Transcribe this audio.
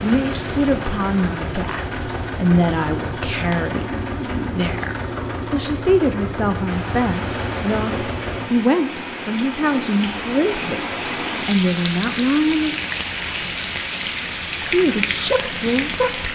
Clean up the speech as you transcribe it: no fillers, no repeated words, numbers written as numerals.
You may sit upon my back, and then I will carry you there." So she seated herself on his back, and off he went from his house in great haste, and they were not long in it. See, the shepherds were rough